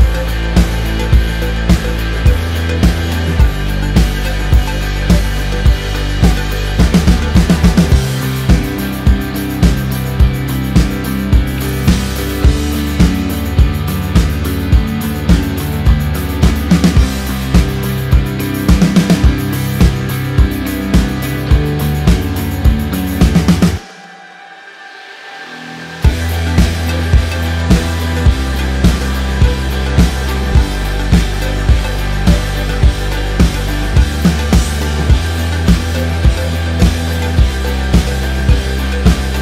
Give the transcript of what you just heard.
(no speech)